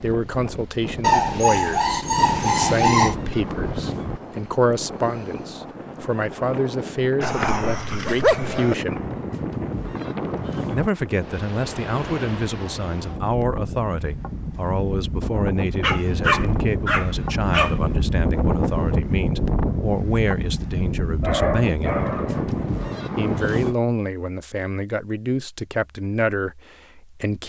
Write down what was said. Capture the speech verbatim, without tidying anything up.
There were consultations with lawyers, and signing of papers, and correspondence, for my father's affairs had been left in great confusion. Never forget that unless the outward and visible signs of our authority are always before a native, he is as incapable as a child of understanding what authority means, or where is the danger of disobeying it. Being very lonely when the family got reduced to Captain Nutter and